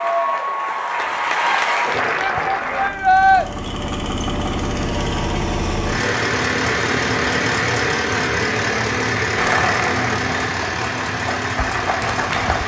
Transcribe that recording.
(no speech)